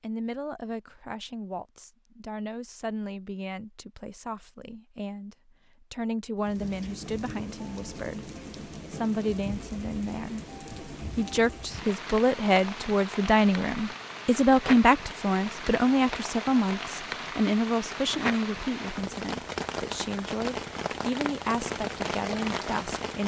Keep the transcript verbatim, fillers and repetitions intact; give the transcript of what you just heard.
In the middle of a crashing waltz, Darnaud suddenly began to play softly and, turning to one of the men who stood behind him, whispered, "Somebody dancing in there." He jerked his bullet head towards the dining room. Isabelle came back to Florence, but only after several months, an interval sufficiently replete with incident that she enjoyed even the aspect of gathering dusk in